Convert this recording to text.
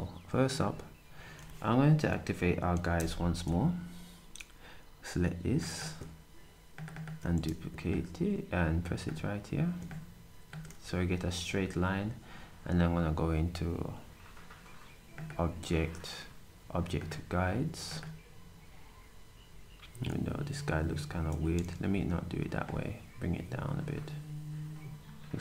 First up, I'm going to activate our guides once more. Select this and duplicate it and press it right here, so we get a straight line. And I'm going to go into object guides. Even though this guy looks kind of weird, let me not do it that way, bring it down a bit.